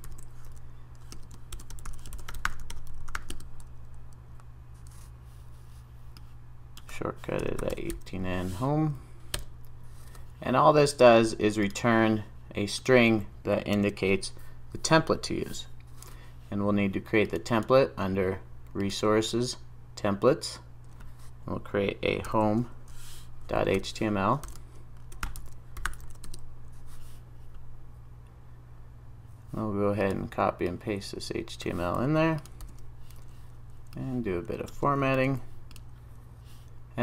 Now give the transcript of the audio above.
Shortcut is at 18N home. And all this does is return a string that indicates the template to use. And we'll need to create the template under Resources, Templates. We'll create a home.html. I'll go ahead and copy and paste this HTML in there and do a bit of formatting.